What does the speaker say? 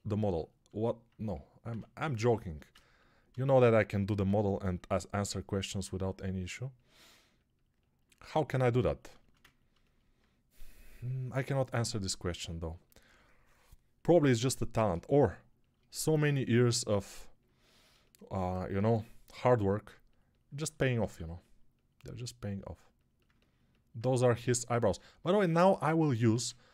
the model. What? No, I'm joking. You know that I can do the model and answer questions without any issue. How can I do that? I cannot answer this question though. Probably it's just a talent, or so many years of, you know, hard work, just paying off, you know. They're just paying off. Those are his eyebrows. By the way, now I will use